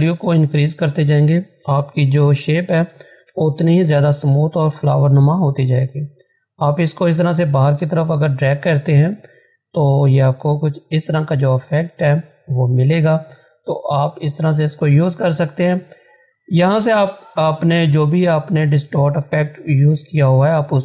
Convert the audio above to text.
Value को increase करते जाएंगे आपकी जो शेप है उतनी ही ज़्यादा स्मूथ और फ्लावर नुमा होती जाएगी। आप इसको इस तरह से बाहर की तरफ अगर ड्रैग करते हैं तो ये आपको कुछ इस तरह का जो इफेक्ट है वो मिलेगा। तो आप इस तरह से इसको यूज़ कर सकते हैं। यहाँ से आपने जो भी आपने डिस्टॉर्ट इफेक्ट यूज़ किया हुआ है आप